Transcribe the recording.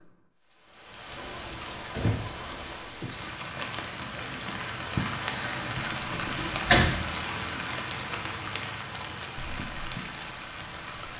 (no speech)